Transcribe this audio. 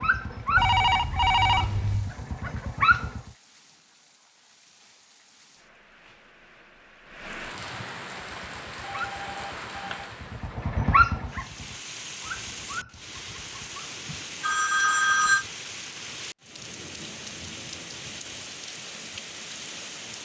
(no speech)